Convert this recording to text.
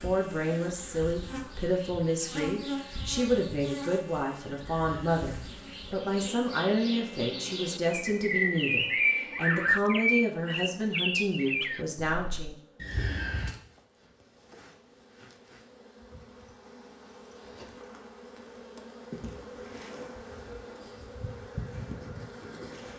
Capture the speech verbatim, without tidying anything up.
Poor brainless, silly, pitiful Miss Reed! She would have made a good wife and a fond mother, but by some irony of fate she was destined to be neither, and the comedy of her husband hunting youth was now changed.